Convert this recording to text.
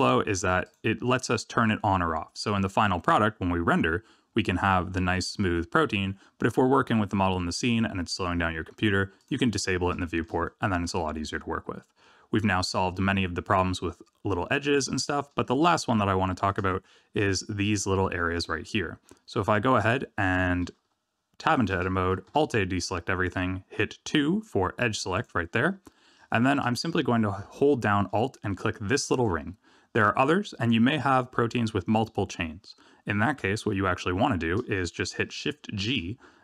flow is that it lets us turn it on or off. So in the final product, when we render, we can have the nice smooth protein, but if we're working with the model in the scene and it's slowing down your computer, you can disable it in the viewport, and then it's a lot easier to work with. We've now solved many of the problems with little edges and stuff, but the last one that I want to talk about is these little areas right here. So if I go ahead and tab into edit mode, Alt-A deselect everything, hit 2 for edge select right there, and then I'm simply going to hold down Alt and click this little ring. There are others, and you may have proteins with multiple chains. In that case, what you actually want to do is just hit Shift-G,